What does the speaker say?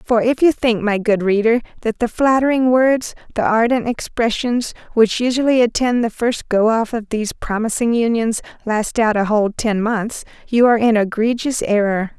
For if you think, my good reader, that the flattering words, the ardent expressions, which usually attend the first go-off of these promising unions last out a whole 10 months, you are in egregious error.